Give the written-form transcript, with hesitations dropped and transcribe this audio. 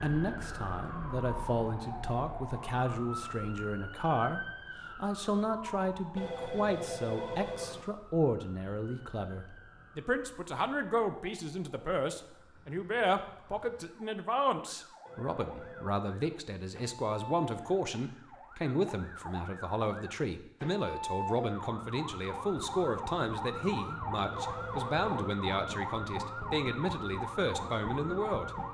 And next time that I fall into talk with a casual stranger in a car, I shall not try to be quite so extraordinarily clever. The prince puts 100 gold pieces into the purse, and Hubert pockets it in advance. Robin, rather vexed at his esquire's want of caution, came with him from out of the hollow of the tree. The miller told Robin confidentially a full score of times that he, Much, was bound to win the archery contest, being admittedly the first bowman in the world.